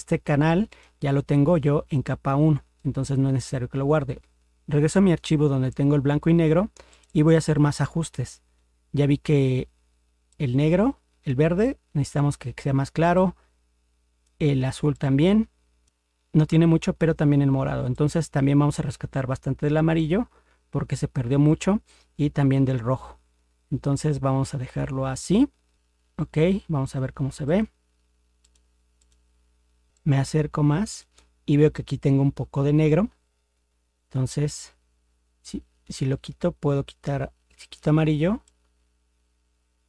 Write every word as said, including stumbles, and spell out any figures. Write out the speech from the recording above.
Este canal ya lo tengo yo en capa uno, entonces no es necesario que lo guarde. Regreso a mi archivo donde tengo el blanco y negro y voy a hacer más ajustes. Ya vi que el negro, el verde, necesitamos que sea más claro. El azul también. No tiene mucho, pero también el morado. Entonces también vamos a rescatar bastante del amarillo porque se perdió mucho, y también del rojo. Entonces vamos a dejarlo así. Ok, vamos a ver cómo se ve. Me acerco más y veo que aquí tengo un poco de negro. Entonces, si, si lo quito, puedo quitar, si quito amarillo,